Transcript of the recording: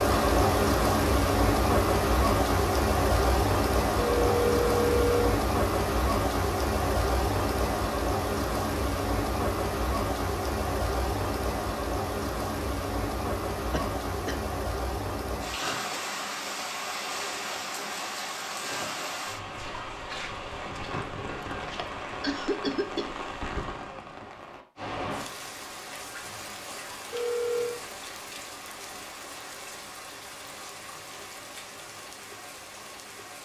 (no speech)